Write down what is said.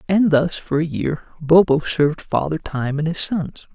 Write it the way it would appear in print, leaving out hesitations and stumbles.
And thus for a year, Bobo served Father Time and his sons.